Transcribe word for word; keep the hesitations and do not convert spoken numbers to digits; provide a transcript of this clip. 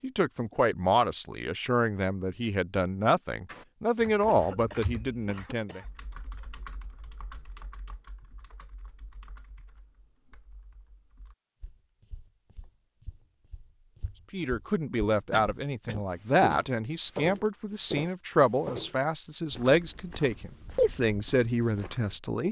He took them quite modestly, assuring them that he had done nothing, nothing at all, but that he didn't intend to. Peter couldn't be left out of anything like that, and he scampered for the scene of trouble as fast as his legs could take him. "Anything," said he rather testily.